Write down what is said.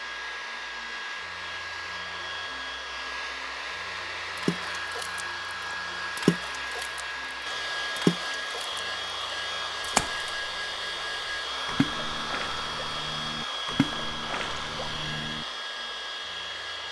(no speech)